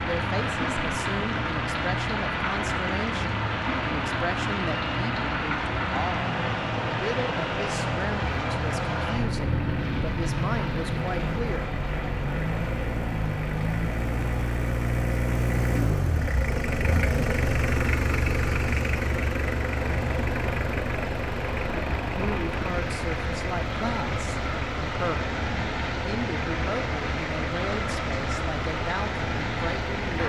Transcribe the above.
Their faces assumed an expression of consternation, an expression that deepened into awe. The riddle of his surroundings was confusing, but his mind was quite clear. Smooth, hard surface like glass, and purple, ended remotely in a railed space like a balcony brightly lit.